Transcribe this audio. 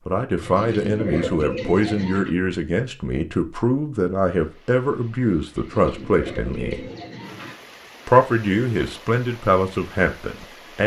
But I defy the enemies who have poisoned your ears against me to prove that I have ever abused the trust placed in me. Proffered you his splendid palace of Hampton,